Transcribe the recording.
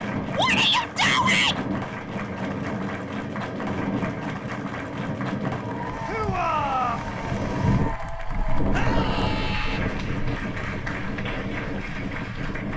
What are you doing?